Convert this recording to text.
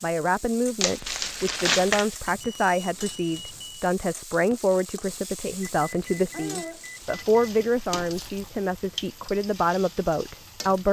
By a rapid movement, which the gendarme's practiced eye had perceived, Dantes sprang forward to precipitate himself into the sea, but 4 vigorous arms seized him as his feet quitted the bottom of the boat.